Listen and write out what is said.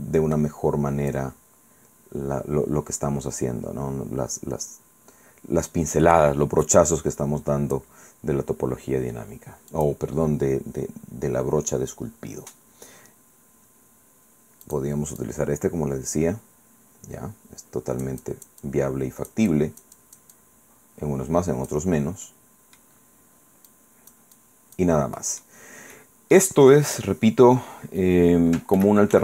de una mejor manera lo que estamos haciendo, ¿no? Las pinceladas, los brochazos que estamos dando de la topología dinámica, de la brocha de esculpido. Podríamos utilizar este, como les decía, ya es totalmente viable y factible, en unos más, en otros menos, y nada más. Esto es, repito, como una alternativa